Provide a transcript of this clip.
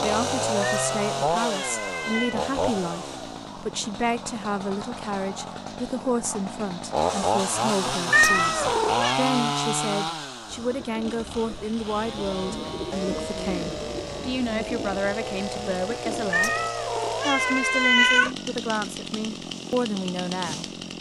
They offered to let her stay at the palace and lead a happy life, but she begged to have a little carriage with a horse in front and 4 small pair of shoes. Then, she said, she would again go forth in the wide world and look for Kay. Do you know if your brother ever came to Berwick as a lad? Asked Mr. Lindsay with a glance at me. More than we know now.